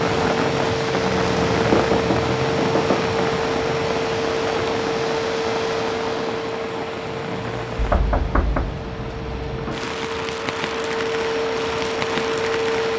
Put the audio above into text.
(no speech)